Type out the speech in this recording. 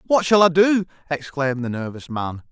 "What shall I do?" exclaimed the nervous man.